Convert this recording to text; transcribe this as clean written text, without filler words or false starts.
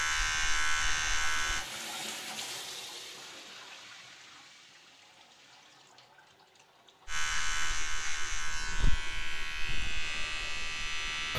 (no speech)